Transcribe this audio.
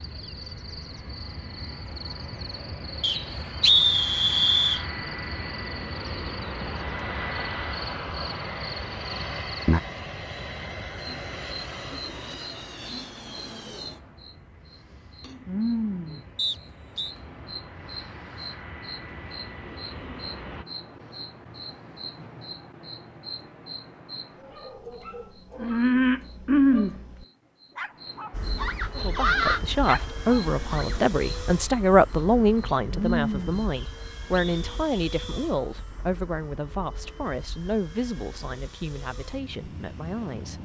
Shaft over a pile of debris and stagger up the long incline to the mouth of the mine. We're in an entirely different world, overgrown with a vast forest and no visible sign of human habitation met my eyes.